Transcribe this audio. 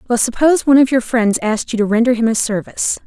Well, suppose one of your friends asked you to render him a service.